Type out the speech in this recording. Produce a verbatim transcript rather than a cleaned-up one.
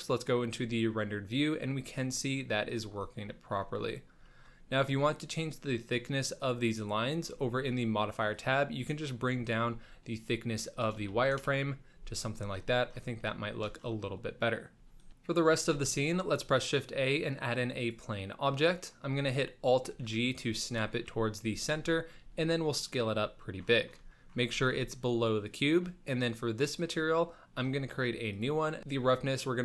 So let's go into the rendered view and we can see that is working properly. Now, if you want to change the thickness of these lines over in the modifier tab, you can just bring down the thickness of the wireframe to something like that. I think that might look a little bit better. For the rest of the scene, let's press Shift A and add in a plane object. I'm gonna hit Alt G to snap it towards the center, and then we'll scale it up pretty big. Make sure it's below the cube, and then for this material, I'm gonna create a new one. The roughness, we're gonna